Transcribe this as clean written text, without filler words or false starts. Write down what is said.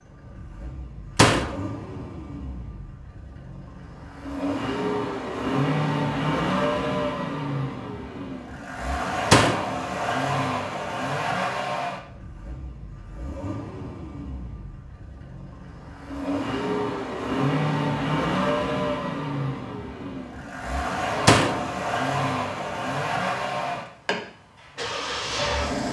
(no speech)